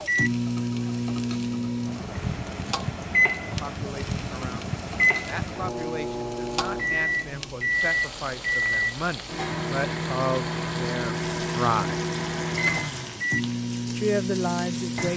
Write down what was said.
Population around them. That population does not ask them for the sacrifice of their money, but of their lives. Tree of the lives is great.